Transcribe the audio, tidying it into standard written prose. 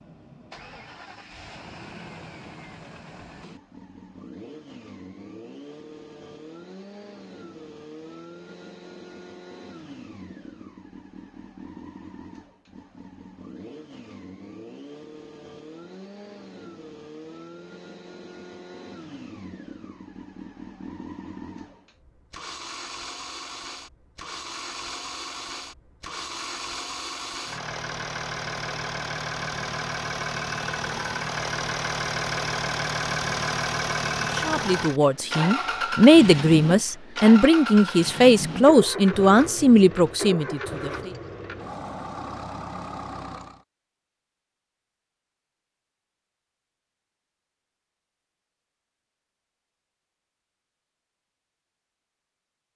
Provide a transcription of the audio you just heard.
Towards him, made a grimace, and bringing his face close into unseemly proximity to the fleet.